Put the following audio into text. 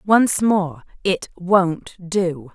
Once more, it won't do.